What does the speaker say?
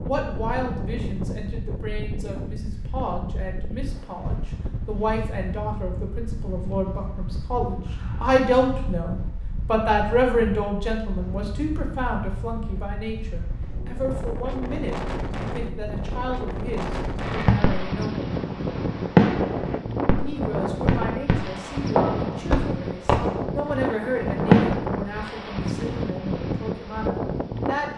What wild visions entered the brains of Mrs. Podge and Miss Podge, the wife and daughter of the principal of Lord Buckram's College, I don't know, but that reverend old gentleman was too profound a flunky by nature, ever for 1 minute to think that a child of his would marry a nobleman. Negroes were by nature a singularly cheerful race. No one ever heard of a native born African slave or Torquemada. That